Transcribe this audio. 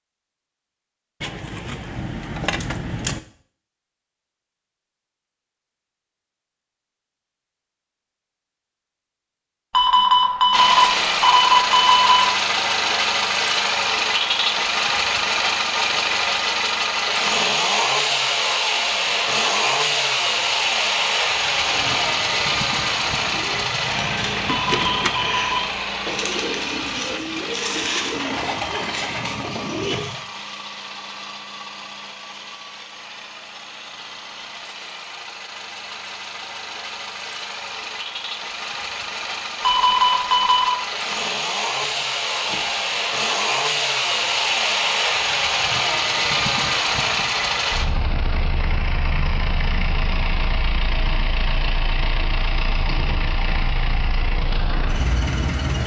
(no speech)